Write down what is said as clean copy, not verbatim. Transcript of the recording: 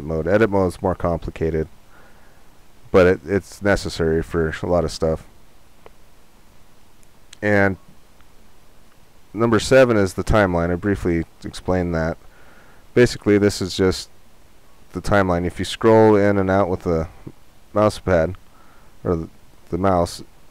mode. Edit mode is more complicated, but it's necessary for a lot of stuff. And number 7 is the timeline. I briefly explained that. Basically, this is just the timeline. If you scroll in and out with the mouse pad or the mouse,